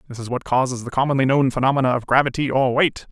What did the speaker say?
This is what causes the commonly known phenomena of gravity or weight.